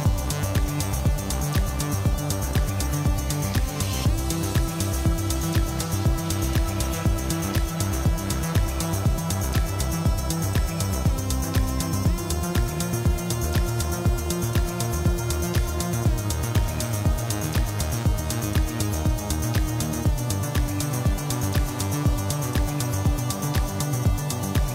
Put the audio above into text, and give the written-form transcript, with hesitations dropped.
(no speech)